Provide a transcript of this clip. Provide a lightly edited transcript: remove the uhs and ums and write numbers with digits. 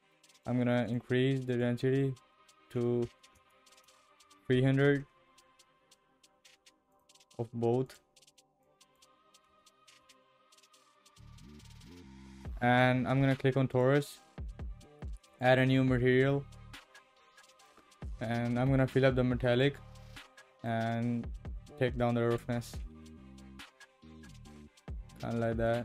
I'm gonna increase the density to 300 of both, and I'm gonna click on torus, add a new material, and I'm gonna fill up the metallic and take down the roughness, kind of like that.